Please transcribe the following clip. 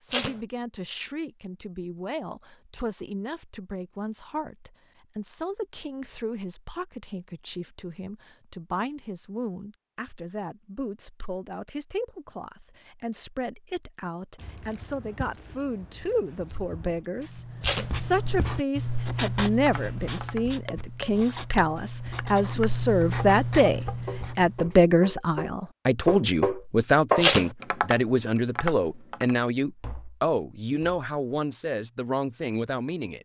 So he began to shriek and to bewail. 'Twas enough to break one's heart, and so the king threw his pocket handkerchief to him to bind his wound. After that Boots pulled out his tablecloth and spread it out, and so they got food too, the poor beggars. Such a feast had never been seen at the king's palace as was served that day at the Beggars' Isle. I told you, without thinking, that it was under the pillow, and now you... Oh, you know how one says the wrong thing without meaning it.